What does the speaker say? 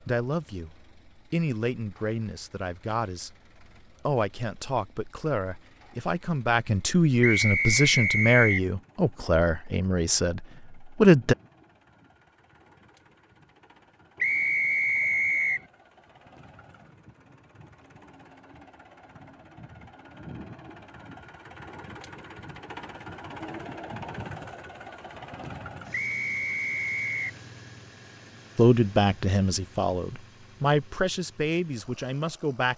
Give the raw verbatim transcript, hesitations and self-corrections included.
And I love you. Any latent grayness that I've got is... Oh, I can't talk, but Clara, if I come back in two years in a position to marry you... Oh, Clara, Amory said. What a... D floated back to him as he followed. My precious babies, which I must go back